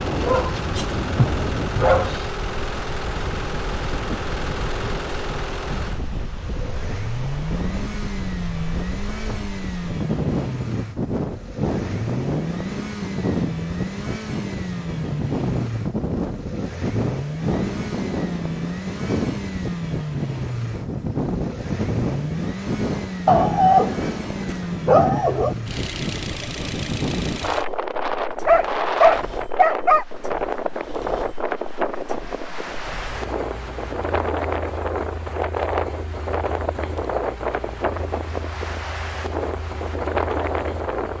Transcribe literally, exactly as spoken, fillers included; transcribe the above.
(no speech)